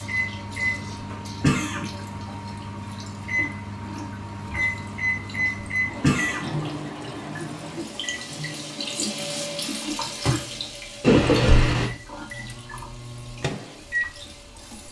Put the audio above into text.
(no speech)